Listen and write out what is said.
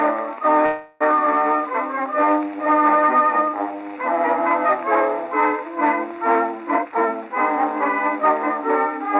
(no speech)